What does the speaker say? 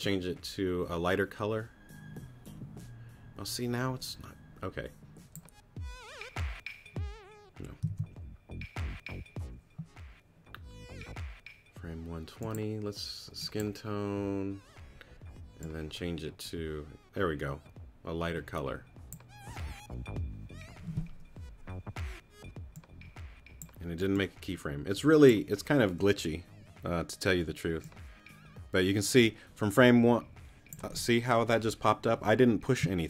change it to a lighter color. Oh, see, now it's not okay. No. Frame 120. Let's skin tone, and then change it to, there we go, a lighter color. And it didn't make a keyframe. It's kind of glitchy, to tell you the truth. But you can see from frame 1, see how that just popped up? I didn't push anything.